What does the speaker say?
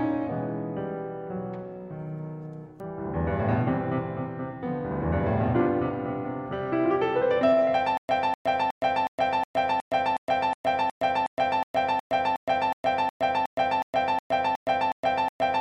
(no speech)